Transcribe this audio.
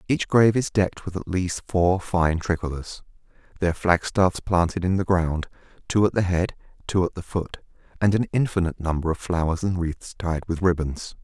Each grave is decked with at least 4 fine tricolours. There are flagstaffs planted in the ground, 2 at the head, 2 at the foot, and an infinite number of flowers and wreaths tied with ribbons.